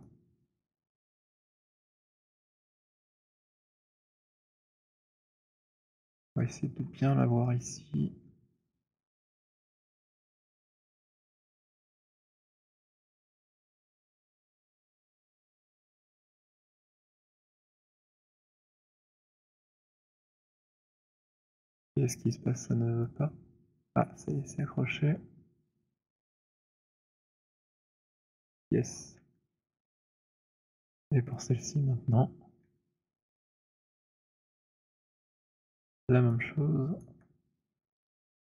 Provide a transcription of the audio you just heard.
On va essayer de bien la voir ici. Qu'est-ce qui se passe? Ça ne veut pas. Ah, ça y est, c'est accroché. Yes. Et pour celle-ci maintenant, la même chose.